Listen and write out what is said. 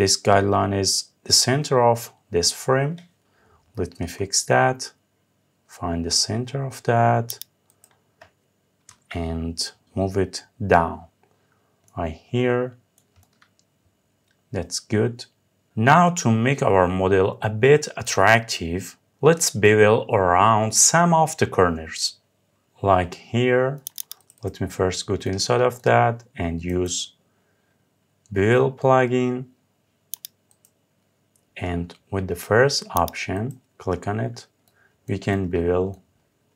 This guideline is the center of this frame. Let me fix that. Find the center of that and move it down. Right here. That's good. Now to make our model a bit attractive, let's bevel around some of the corners. Like here. Let me first go to inside of that and use bevel plugin. And with the first option, click on it. We can bevel